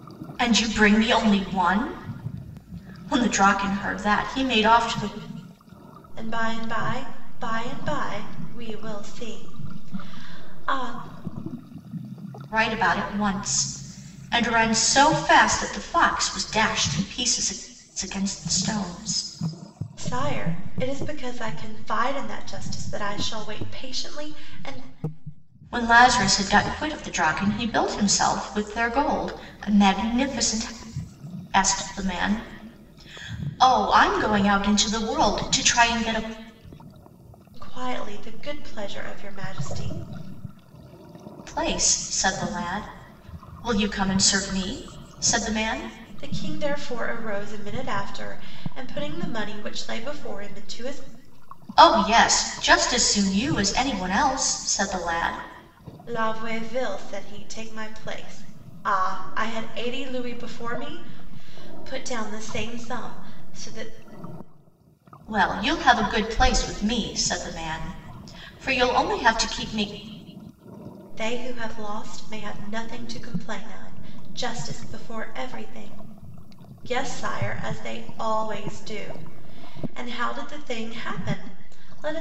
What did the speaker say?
And you bring me only one? When the Draken heard that, he made off to the... And by and by, we will see. Write about it once, and ran so fast that the fox was dashed in pieces against the stones. Sire, it is because I confide in that justice that I shall wait patiently and... When Lazarus had got quit of the Draken, he built himself, with their gold, a magnificent... asked the man. Oh, I'm going out into the world to try and get a... Quietly, the good pleasure of your majesty. Place, said the lad. Will you come and serve me? Said the man. The king therefore arose a minute after, and putting the money which lay before him into his... Oh yes, just as soon you as anyone else, said the lad. La Vieuville, said he, take my place. Ah, I had 80 louis before me. Put down the same sum, so that... Well, you'll have a good place with me, said the man, for you'll only have to keep me... They who have lost may have nothing to complain of, justice before everything. Yes, sire, as they always do. And how did the thing happen?